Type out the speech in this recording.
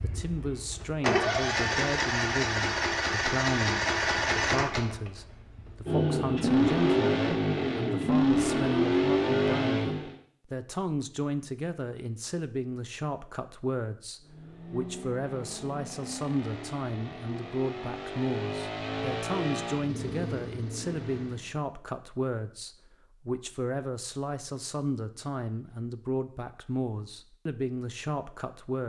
The timbers strain to hold the dead in the living, the ploughmen, the carpenters, the fox-hunting gentlemen, and the farmers smelling of rotten brandy. Their tongues join together in syllabing the sharp-cut words, which forever slice asunder time and the broad-backed moors. Their tongues join together in syllabing the sharp-cut words, which forever slice asunder time and the broad-backed moors. Syllabing the sharp-cut words.